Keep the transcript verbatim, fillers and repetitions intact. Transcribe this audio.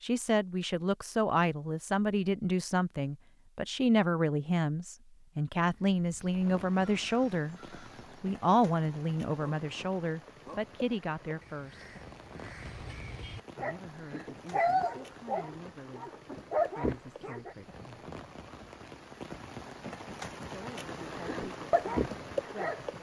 She said we should look so idle if somebody didn't do something, but she never really hems. And Kathleen is leaning over Mother's shoulder. We all wanted to lean over Mother's shoulder, but Kitty got there first. I never heard of anything so calm and neighborly, cried Missus Carey critically.